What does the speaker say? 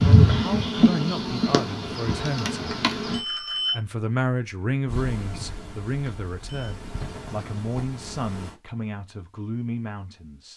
Oh, how could I not be ardent for eternity? And for the marriage ring of rings, the ring of the return, like a morning sun coming out of gloomy mountains.